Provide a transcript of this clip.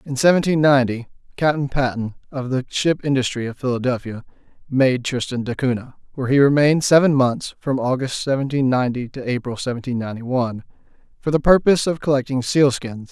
In 1790, Captain Patton of the ship industry of Philadelphia made Tristan da Cunha, where he remained 7 months from August 1790 to April 1791 for the purpose of collecting sealskins